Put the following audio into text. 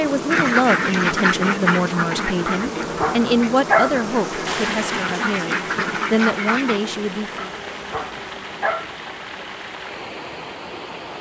There was little love in the attentions the Mortimers paid him, and in what other hope could Hester have married than that one day she would be free?